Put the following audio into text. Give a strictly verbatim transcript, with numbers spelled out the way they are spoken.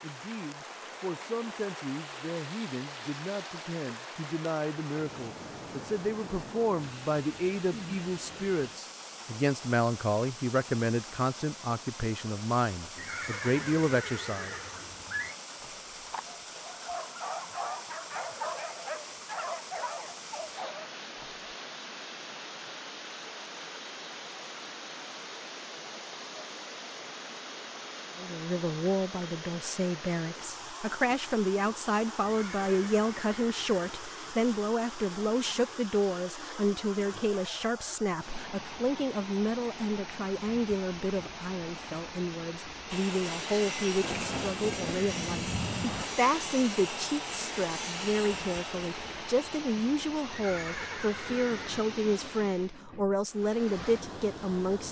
Indeed, for some centuries, the heathens did not pretend to deny the miracle, but said they were performed by the aid of evil spirits. Against melancholy, he recommended constant occupation of mind, a great deal of exercise. The wall by the D'Orsay barracks. A crash from the outside followed by a yell cut him short. Then blow after blow shook the doors until there came a sharp snap, a clinking of metal, and a triangular bit of iron fell inwards, leaving a hole through which struggled a ray of light. He fastened the cheek strap very carefully, just in the usual hole, for fear of choking his friend, or else letting the bit get amongst